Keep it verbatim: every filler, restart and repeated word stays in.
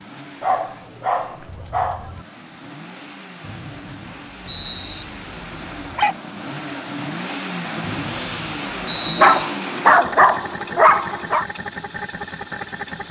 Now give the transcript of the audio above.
(no speech)